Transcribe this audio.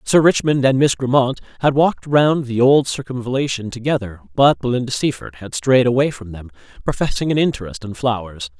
Sir Richmond and Miss Grammont had walked round the old circumvallation together, but Belinda Seyffert had strayed away from them, professing an interest in flowers.